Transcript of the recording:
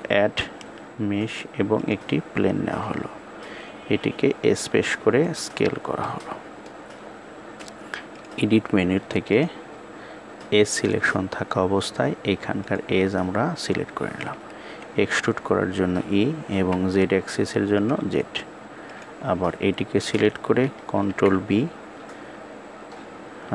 Add mesh এবং একটি plane নেওয়া হলো, এটিকে স্পেস করে স্কেল করা হলো। এডিট মেনুর থেকে এজ সিলেকশন থাকা অবস্থায় এখানকার এজ আমরা সিলেক্ট করে নিলাম। এক্সট্রুড করার জন্য ই এবং জেড অ্যাক্সিসের জন্য জেড। আবার এটিকে সিলেক্ট করে কন্ট্রোল বি,